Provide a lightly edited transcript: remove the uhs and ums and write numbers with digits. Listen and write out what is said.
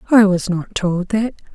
I was not told that.